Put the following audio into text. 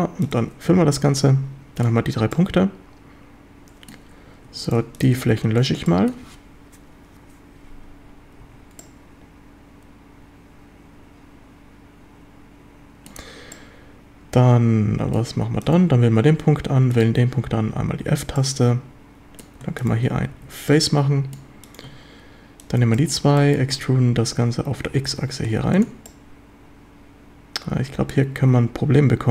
Und dann füllen wir das Ganze. Dann haben wir die 3 Punkte. So, die Flächen lösche ich mal. Dann, was machen wir dann? Dann wählen wir den Punkt an, wählen den Punkt an, einmal die F-Taste. Dann können wir hier ein Face machen. Dann nehmen wir die 2, extruden das Ganze auf der X-Achse hier rein. Ich glaube, hier kann man ein Problem bekommen.